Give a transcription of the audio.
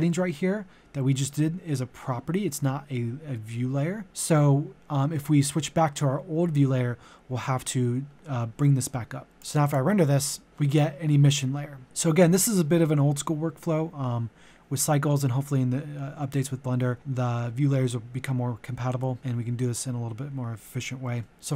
settings right here that we just did is a property. It's not a view layer. So if we switch back to our old view layer, we'll have to bring this back up. So now if I render this, we get an emission layer. So again, this is a bit of an old school workflow with cycles, and hopefully in the updates with Blender, the view layers will become more compatible and we can do this in a little bit more efficient way. So